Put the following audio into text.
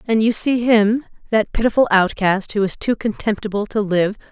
And you see him, that pitiful outcast who is too contemptible to live,